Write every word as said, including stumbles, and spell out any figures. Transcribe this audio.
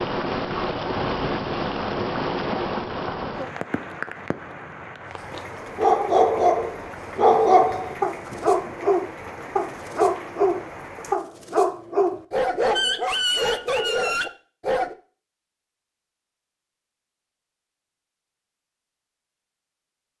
(no speech)